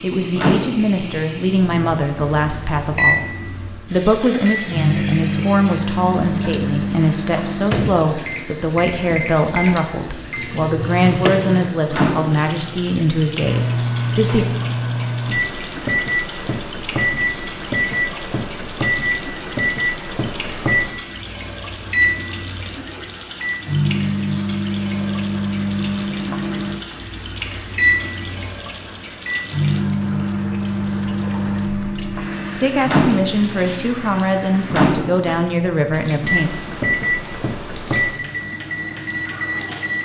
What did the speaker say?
It was the aged minister leading my mother the last path of all. The book was in his hand, and his form was tall and stately, and his step so slow that the white hair fell unruffled, while the grand words on his lips called majesty into his gaze. Just be... Dick asked permission for his 2 comrades and himself to go down near the river and obtain it.